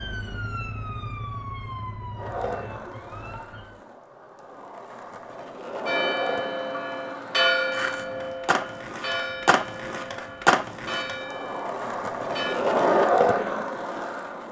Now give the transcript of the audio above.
(no speech)